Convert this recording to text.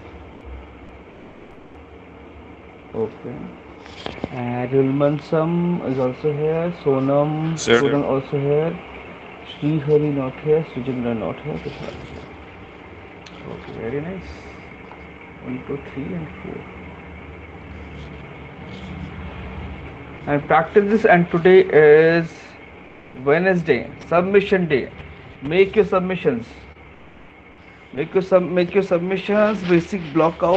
Okay. And Hulmansam is also here. Sonam student also here. Srihari not here. Sujindra not here. Okay, very nice. 1, 2, 3 and 4. And practice this. And today is Wednesday, submission day. Make your submissions. Make your submissions. Basic block out.